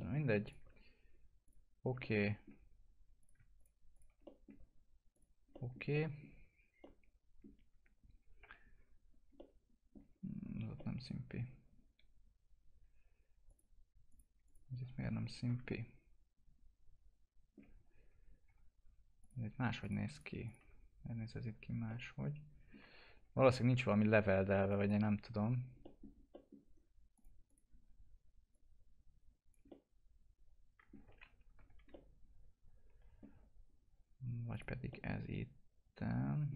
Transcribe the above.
Mindegy. Oké. Ez ott nem szimpi. Ez itt miért nem szimpi? Ez itt máshogy néz ki. Miért néz ez itt ki máshogy? Valószínűleg nincs valami leveldelve, vagy én nem tudom. Vagy pedig ez itt.